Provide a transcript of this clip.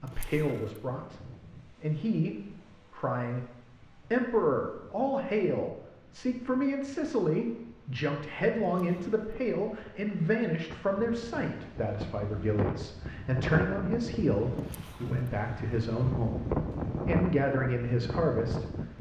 a pail was brought, and he, crying, "Emperor, all hail! Seek for me in Sicily," jumped headlong into the pail and vanished from their sight, that is Five Virgilius. And turning on his heel, he went back to his own home. And gathering in his harvest,